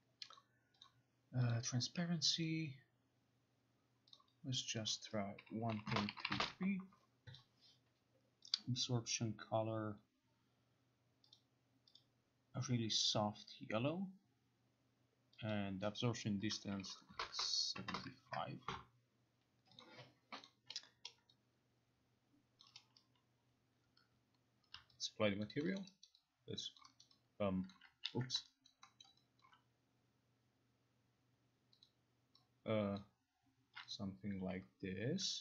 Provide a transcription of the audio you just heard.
Transparency, let's just throw 1.33. Absorption color, a really soft yellow, and absorption distance 75. Apply the material. Let's oops. Something like this.